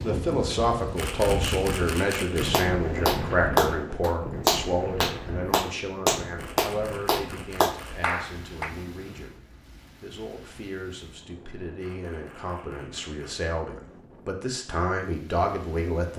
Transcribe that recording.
The philosophical tall soldier measured his sandwich of cracker and pork and swallowed it, and then on Schiller's man. However, they began to pass into a new region. His old fears of stupidity and incompetence reassailed him. But this time he doggedly let